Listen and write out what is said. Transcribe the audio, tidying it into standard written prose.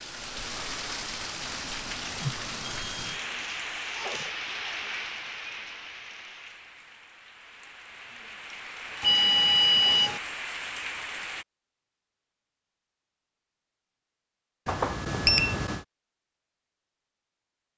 (no speech)